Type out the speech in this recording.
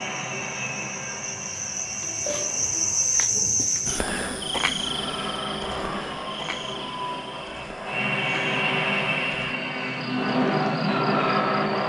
(no speech)